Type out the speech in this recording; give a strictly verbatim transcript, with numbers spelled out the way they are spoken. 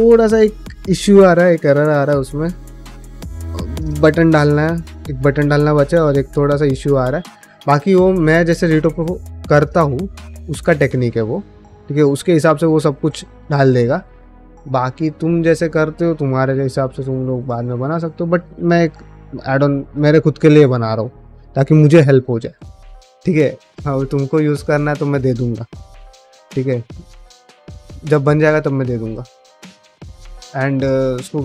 थोड़ा सा एक इश्यू आ रहा है, एक एरर आ रहा है उसमें, बटन डालना है, एक बटन डालना बचा और एक थोड़ा सा इश्यू आ रहा है। बाकी वो मैं जैसे रीटॉप करता हूँ उसका टेक्निक है वो, ठीक है, उसके हिसाब से वो सब कुछ डाल देगा। बाकी तुम जैसे करते हो तुम्हारे हिसाब से तुम लोग बाद में बना सकते हो, बट मैं एक एड ऑन मेरे खुद के लिए बना रहा हूँ ताकि मुझे हेल्प हो जाए, ठीक है। हाँ, तुमको यूज़ करना है तो मैं दे दूँगा, ठीक है, जब बन जाएगा तब मैं दे दूँगा। एंड उसको